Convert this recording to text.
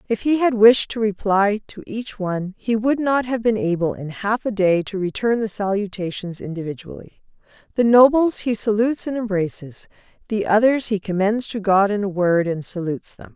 If he had wished to reply to each one, he would not have been able in half a day to return the salutations individually. The nobles he salutes and embraces, the others he commends to God in a word and salutes them.